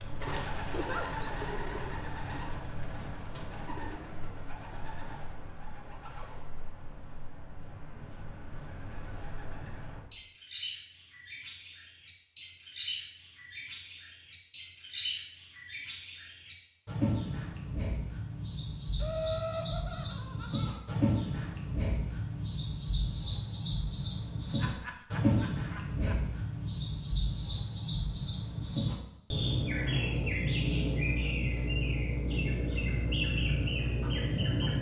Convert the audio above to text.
(no speech)